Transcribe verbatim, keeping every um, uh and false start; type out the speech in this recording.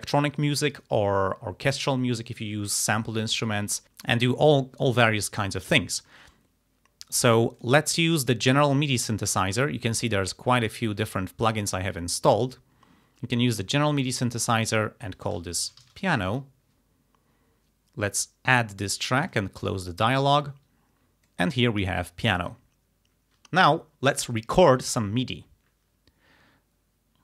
electronic music or orchestral music if you use sampled instruments, and do all, all various kinds of things. So let's use the General MIDI synthesizer. You can see there's quite a few different plugins I have installed. You can use the General MIDI synthesizer and call this piano. Let's add this track and close the dialog. And here we have piano. Now let's record some MIDI.